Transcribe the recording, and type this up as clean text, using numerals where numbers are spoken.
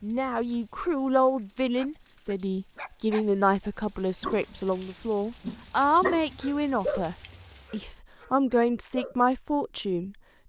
"Now, you cruel old villain," said he, giving the knife a couple of scrapes along the floor, "I'll make you an offer. I'm going to seek my fortune.